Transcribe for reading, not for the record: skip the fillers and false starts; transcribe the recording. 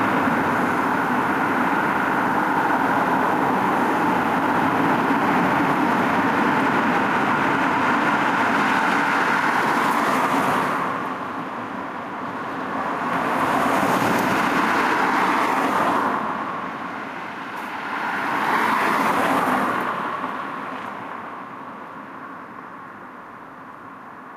(no speech)